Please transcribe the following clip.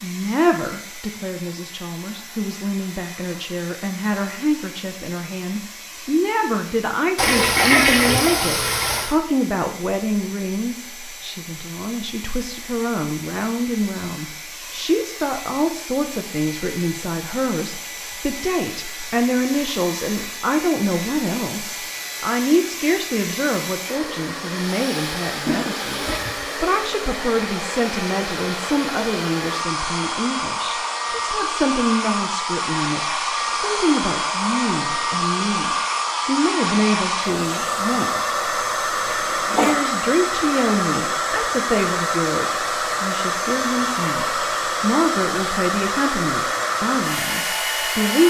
"Never," declared Mrs. Chalmers, who was leaning back in her chair and had her handkerchief in her hand. "Never did I taste anything like it. Talking about wedding rings," she went on as she twisted her own round and round. "She's got all sorts of things written inside hers. The date and their initials and I don't know what else. I need scarcely observe what fortunes have been made in patent medicine. But I should prefer to be sentimental in some other language than plain English. Just have something nice written in it. Something about you and me. We may have been able to once. Here's Drink to Me Only. That's a favorite of yours. You should hear him sing. Margaret will play the accompaniment. I will. And we